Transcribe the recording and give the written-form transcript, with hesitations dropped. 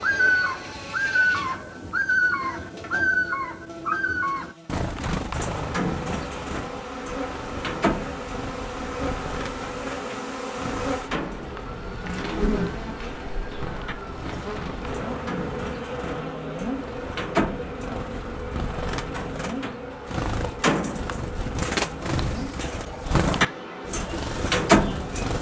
(no speech)